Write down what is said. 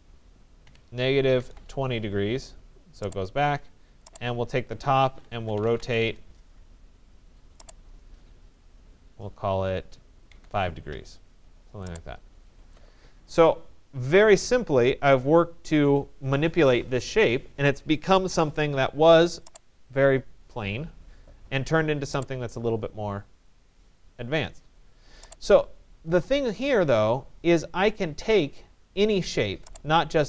negative 20 degrees. So it goes back, and we'll take the top and we'll rotate. We'll call it 5 degrees, something like that. So very simply, I've worked to manipulate this shape, and it's become something that was very plain and turned into something that's a little bit more advanced. So the thing here, though, is I can take any shape, not just